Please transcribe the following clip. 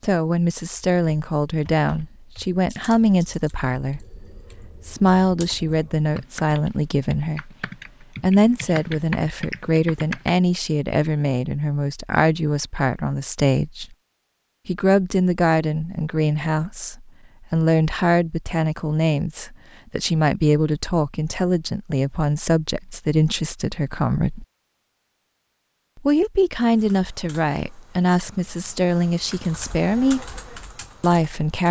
So when Mrs. Sterling called her down, she went humming into the parlour, smiled as she read the note silently given her, and then said with an effort greater than any she had ever made in her most arduous part on the stage, "He grubbed in the garden and greenhouse, and learned hard botanical names, that she might be able to talk intelligently upon subjects that interested her comrade." "Will you be kind enough to write and ask Mrs. Sterling if she can spare me? Life and